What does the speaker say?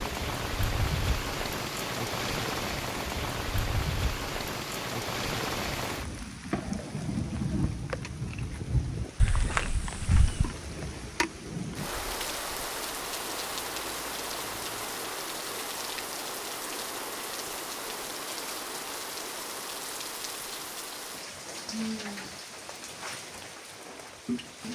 (no speech)